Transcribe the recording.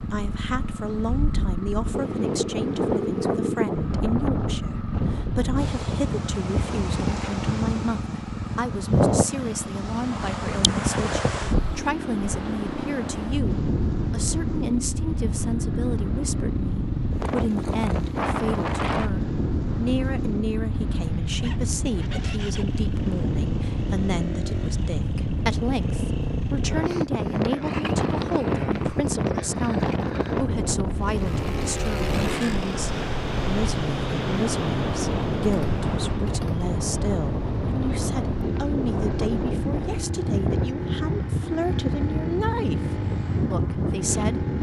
I have had for a long time the offer of an exchange of livings with a friend in Yorkshire, but I have hitherto refused on account of my mother. I was most seriously alarmed by her illness, which, trifling as it may appear to you, a certain instinctive sensibility whispered me, would in the end be fatal to her. Nearer and nearer he came, and she perceived that he was in deep mourning, and then that it was Dick. At length, returning day enabled me to behold the unprincipled scoundrel who had so violently disturbed my feelings. Misery and miseries, guilt was written there still. And you said only the day before yesterday that you hadn't flirted in your life. Look, they said,